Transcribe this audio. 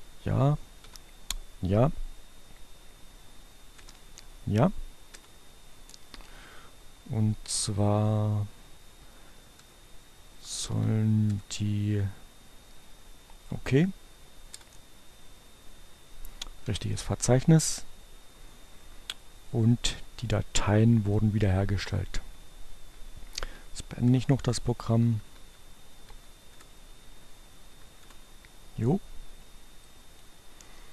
Ja. Ja. Ja. Und zwar sollen die... Okay. Richtiges Verzeichnis. Und die Dateien wurden wiederhergestellt. Jetzt beende ich noch das Programm. Jo.